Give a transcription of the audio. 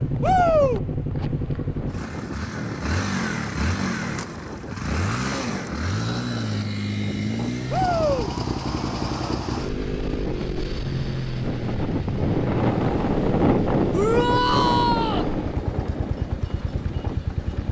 Woo! Woo!